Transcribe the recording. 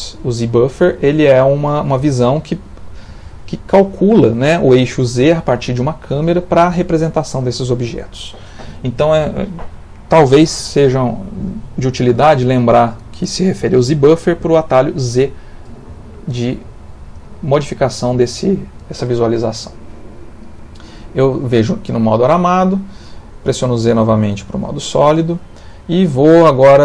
O Z-Buffer ele é uma visão que calcula, né, o eixo Z a partir de uma câmera para a representação desses objetos. Então, talvez seja de utilidade lembrar que se refere ao Z-Buffer para o atalho Z de modificação dessa visualização. Eu vejo aqui no modo aramado, pressiono Z novamente para o modo sólido e vou agora